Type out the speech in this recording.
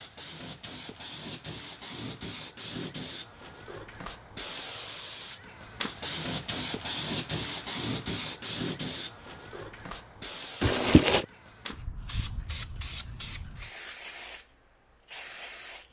(no speech)